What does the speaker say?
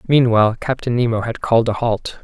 Meanwhile, Captain Nemo had called a halt.